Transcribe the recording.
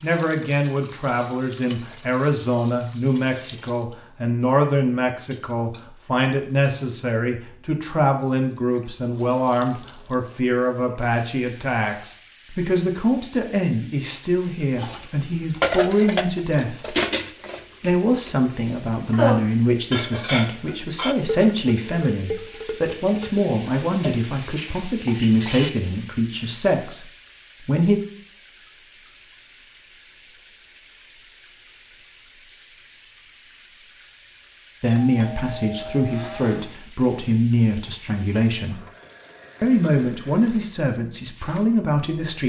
Never again would travelers in Arizona, New Mexico, and northern Mexico find it necessary to travel in groups and well-armed for fear of Apache attacks. Because the Comte de N is still here, and he is boring you to death. There was something about the manner in which this was said which was so essentially feminine that once more I wondered if I could possibly be mistaken in the creature's sex. When he... Their mere passage through his throat brought him near to strangulation. At the very moment one of his servants is prowling about in the street